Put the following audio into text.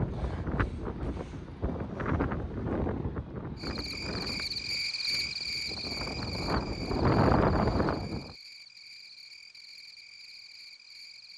(no speech)